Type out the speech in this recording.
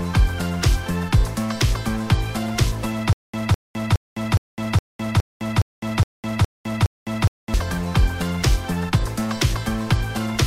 (no speech)